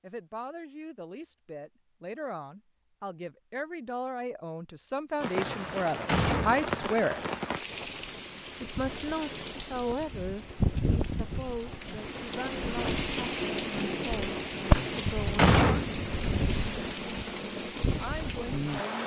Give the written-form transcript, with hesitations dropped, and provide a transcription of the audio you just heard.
If it bothers you the least bit, later on, I'll give every dollar I own to some foundation or other. I swear it. It must not, however, be supposed that divine love happens and falls to go on. I'm going to tell you